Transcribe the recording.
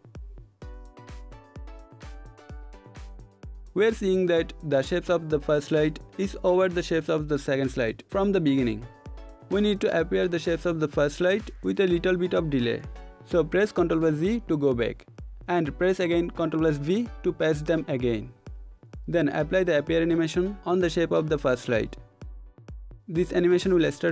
We are seeing that the shapes of the first slide is over the shapes of the second slide from the beginning. We need to appear the shapes of the first slide with a little bit of delay. So press Ctrl+Z to go back and press again Ctrl+V to paste them again. Then apply the appear animation on the shape of the first slide. This animation will start